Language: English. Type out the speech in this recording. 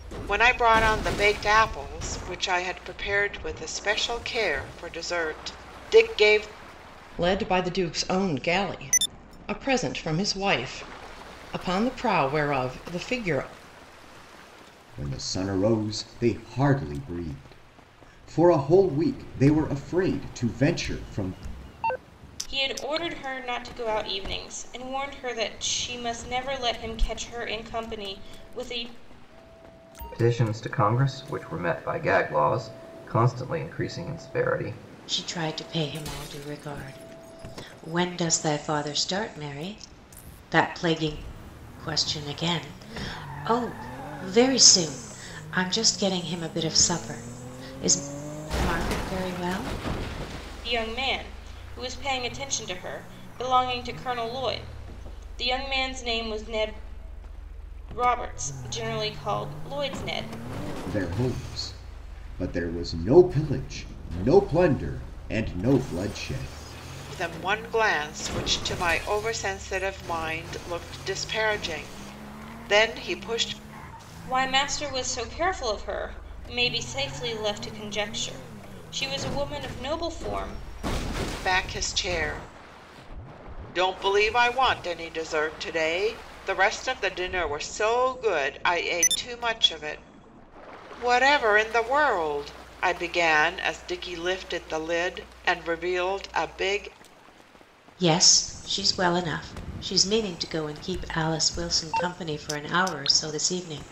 When I brought on the baked apples, which I had prepared with especial care for dessert, Dick gave, led by the Duke's own galley, a present from his wife, upon the prow whereof the figure. When the sun arose, they hardly breathed. For a whole week they were afraid to venture from. He had ordered her not to go out evenings, and warned her that she must never let him catch her in company with a. Petitions to Congress, which were met by gag laws, constantly increasing in severity. She tried to pay him all due regard. When does thy father start, Mary? That plaguing question again. Oh, very soon. I'm just getting him a bit of supper. Is Margaret very well? The young man, who was paying attention to her, belonging to Colonel Lloyd. The young man's name was Ned Roberts, generally called Lloyd's Ned. Their homes. But there was no pillage, no plunder, and no bloodshed. Then one glance which to my oversensitive mind looked disparaging. Then he pushed. Why master was so careful of her may be safely left to conjecture. She was a woman of noble form. Back his chair. Don't believe I want any dessert today. The rest of the dinner was so good I ate too much of it. Whatever in the world? I began as Dickie lifted the lid and revealed a big. Yes, she's well enough. She's meaning to go and keep Alice Wilson company for an hour or so this evening.